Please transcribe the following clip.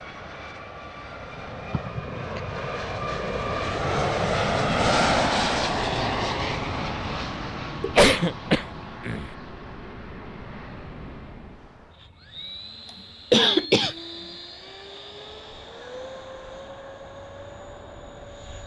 (no speech)